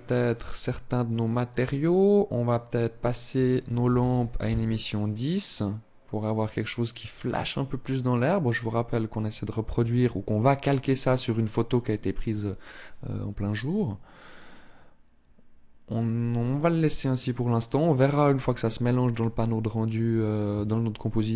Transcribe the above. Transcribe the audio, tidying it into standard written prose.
peut-être certains de nos matériaux. On va peut-être passer nos lampes à une émission 10 pour avoir quelque chose qui flash un peu plus dans l'herbe. Je vous rappelle qu'on essaie de reproduire ou qu'on va calquer ça sur une photo qui a été prise en plein jour. On va le laisser ainsi pour l'instant. On verra une fois que ça se mélange dans le panneau de rendu, dans notre composition.